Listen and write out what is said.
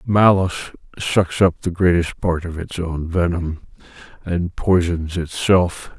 Malice sucks up the greatest part of its own venom and poisons itself.